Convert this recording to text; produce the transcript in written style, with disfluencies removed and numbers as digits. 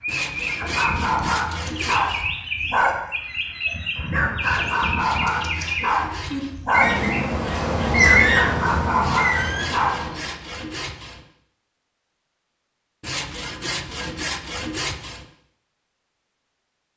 (no speech)